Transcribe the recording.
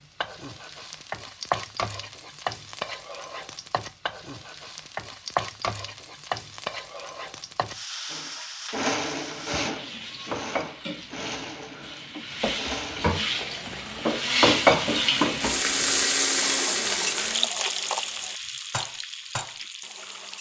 (no speech)